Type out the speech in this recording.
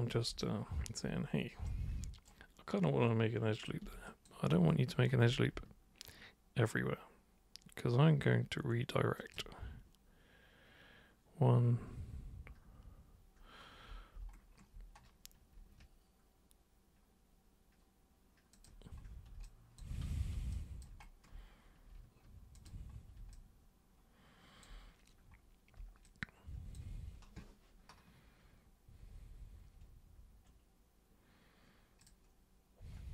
I'm just saying, hey, I kind of want to make an edge loop there. I don't want you to make an edge loop everywhere, because I'm going to redirect 1,